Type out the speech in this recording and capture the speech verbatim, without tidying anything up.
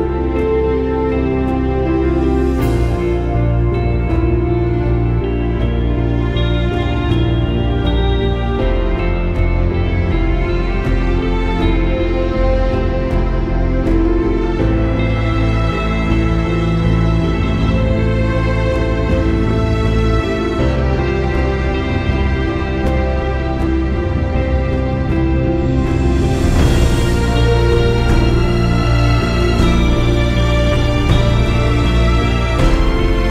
(no speech)